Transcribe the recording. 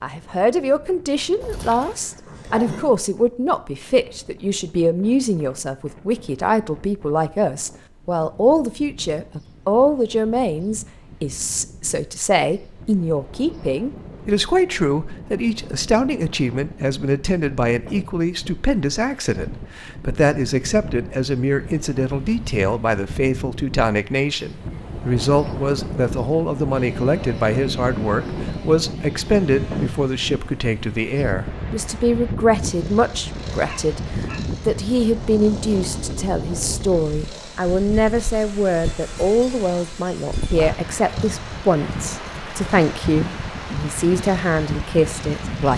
I have heard of your condition at last, and of course it would not be fit that you should be amusing yourself with wicked, idle people like us, while all the future of all the Germains is, so to say, in your keeping. It is quite true that each astounding achievement has been attended by an equally stupendous accident, but that is accepted as a mere incidental detail by the faithful Teutonic nation. The result was that the whole of the money collected by his hard work was expended before the ship could take to the air. It was to be regretted, much regretted, that he had been induced to tell his story. I will never say a word that all the world might not hear, except this once, to thank you. And he seized her hand and kissed it like